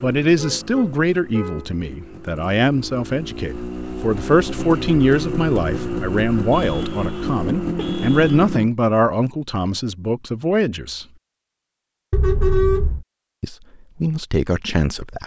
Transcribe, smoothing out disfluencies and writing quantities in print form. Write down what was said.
But it is a still greater evil to me that I am self-educated. For the first 14 years of my life, I ran wild on a common and read nothing but our Uncle Thomas's books of voyages. We must take our chance of that.